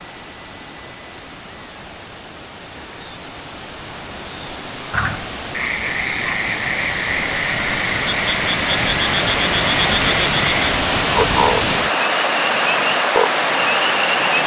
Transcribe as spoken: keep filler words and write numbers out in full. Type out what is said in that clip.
(no speech)